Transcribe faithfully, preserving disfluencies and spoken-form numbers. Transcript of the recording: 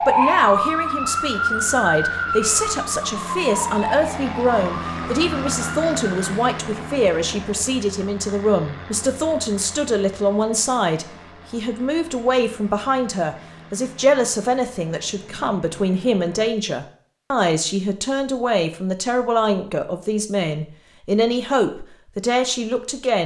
But now, hearing him speak inside, they set up such a fierce, unearthly groan that even Missus Thornton was white with fear as she preceded him into the room. Mister Thornton stood a little on one side. He had moved away from behind her, as if jealous of anything that should come between him and danger. Eyes she had turned away from the terrible anger of these men, in any hope that ere she looked again